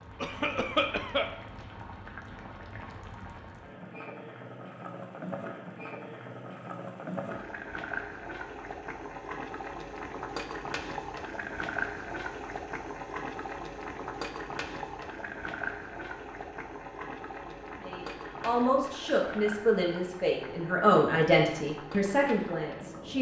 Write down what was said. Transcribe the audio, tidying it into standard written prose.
Almost shook Miss Belinda's faith in her own identity. Her second glance, she